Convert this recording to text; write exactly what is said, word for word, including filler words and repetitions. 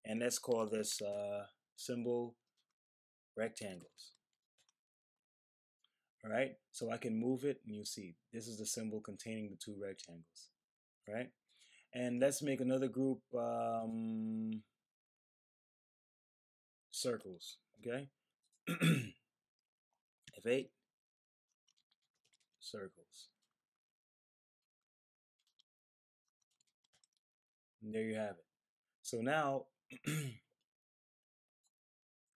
And let's call this uh, symbol rectangles. All right, so I can move it, and you see this is the symbol containing the two rectangles. All right, and let's make another group, um, circles. Okay, F eight, circles. And there you have it. So now